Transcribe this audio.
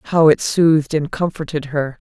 how it soothed and comforted her.